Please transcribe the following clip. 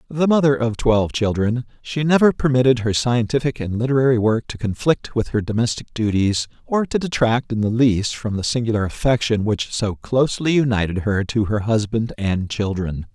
The mother of 12 children, she never permitted her scientific and literary work to conflict with her domestic duties or to detract in the least from the singular affection which so closely united her to her husband and children.